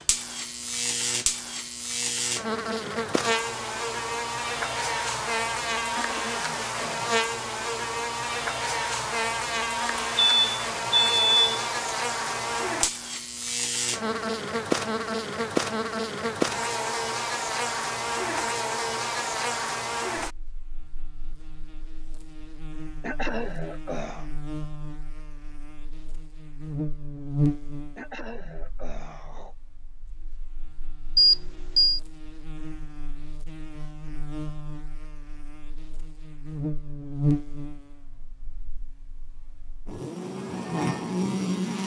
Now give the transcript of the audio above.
(no speech)